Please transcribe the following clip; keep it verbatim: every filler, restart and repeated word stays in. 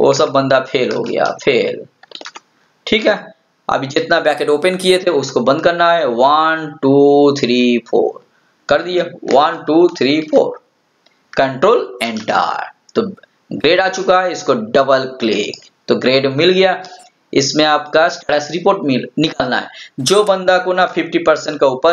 वो सब बंदा फेल हो गया, फेल। ठीक है, अभी जितना ब्रैकेट ओपन किए थे उसको बंद करना है। वन टू थ्री फोर कर दिया, one two three four, control enter, तो ग्रेड आ चुका है। इसको डबल क्लिक तो ग्रेड मिल गया। इसमें आपका स्टेटस रिपोर्ट मिल निकालना है। जो बंदा को ना फिफ्टी परसेंट का ऊपर